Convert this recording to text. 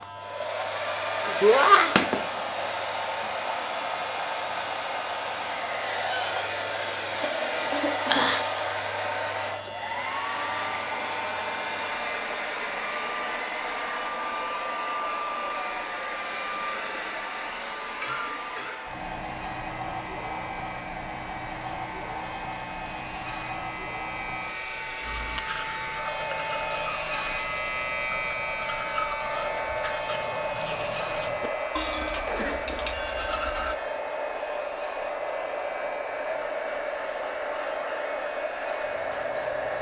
(no speech)